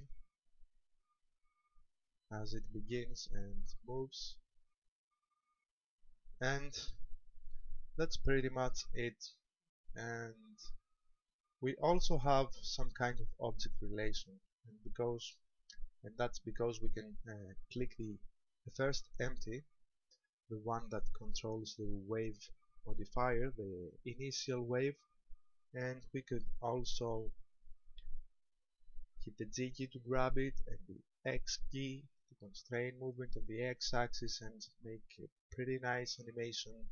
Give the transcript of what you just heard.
as it begins and moves. And that's pretty much it. And we also have some kind of object relation, and that's because we can click the first empty, the one that controls the wave modifier, the initial wave, and we could also hit the G key to grab it and the X key to constrain movement of the X axis and make a pretty nice animation